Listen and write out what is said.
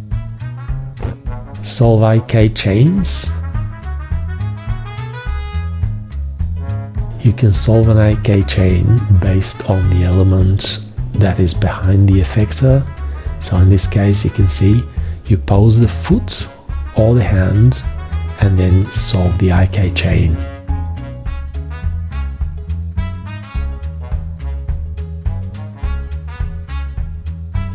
Solvay keychains. You can Solvay keychain based on the element that is behind the effector. So in this case, you can see you pose the foot or the hand and then solve the eye keychain.